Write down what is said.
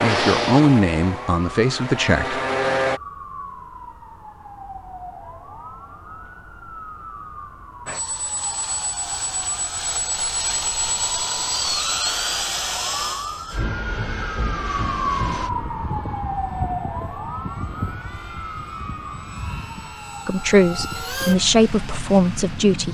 with your own name on the face of the check. Come trues in the shape of performance of duty.